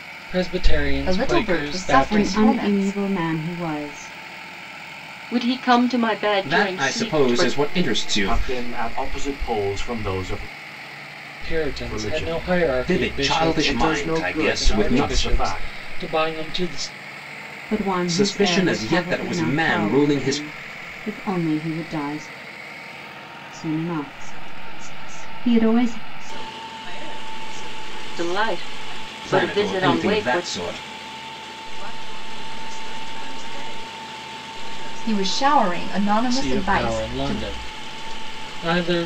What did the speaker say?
Presbyterians, Quakers, Baptists. What an amiable man he was. Would he come to my bed during sleep? That, I suppose, is what interests you. Have been at opposite poles from those of Puritans religion. Had no hierarchy. Vivid, childish mind, I guess, with nuts of fact to bind them to the but one suspicion as yet that it was man ruling his. If only he would die soon enough. He had always delight, but a visit on Wakewood. He was showering anonymous advice. In London. Neither